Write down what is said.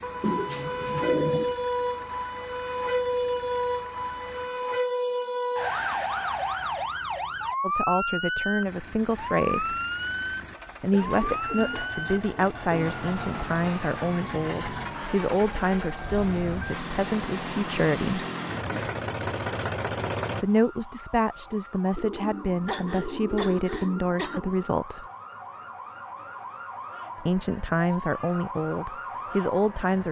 To alter the turn of a single phrase. In these Wessex nooks, the busy outsider's ancient times are only old. His old times are still new, his present is futurity. The note was dispatched as the message had been, and Bathsheba waited indoors for the result. Ancient times are only old. His old times are